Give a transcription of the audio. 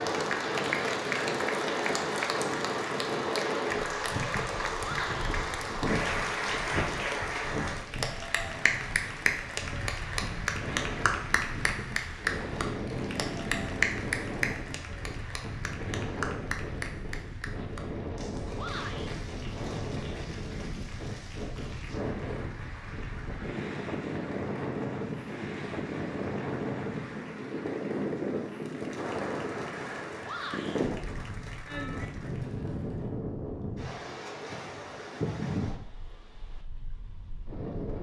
(no speech)